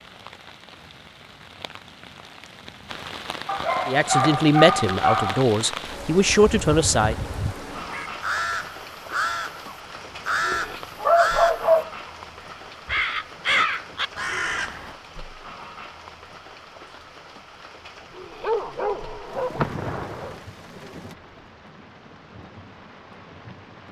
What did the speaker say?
He accidentally met him out of doors. He was sure to turn aside.